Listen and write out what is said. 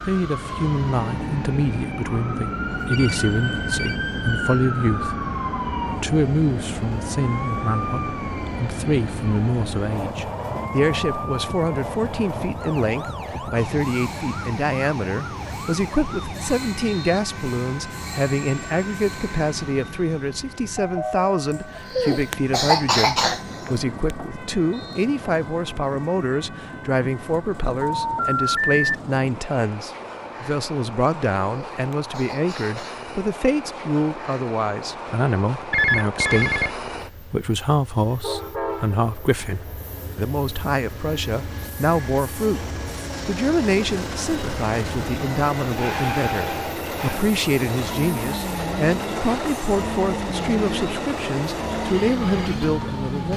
period of human life intermediate between the idiocy of infancy and the folly of youth, 2 removes from the sin of manhood, and 3 from remorse of age. The airship was 414 feet in length by 38 feet in diameter, was equipped with 17 gas balloons having an aggregate capacity of 367,000 cubic feet of hydrogen, was equipped with 2 85 horsepower motors driving 4 propellers and displaced 9 tons. The vessel was brought down and was to be anchored, but the fates ruled otherwise. An animal, now extinct, which was half horse and half griffin. The Most High of Prussia now bore fruit. The German nation sympathized with the indomitable inventor, appreciated his genius, and promptly poured forth a stream of subscriptions to enable him to build another vessel.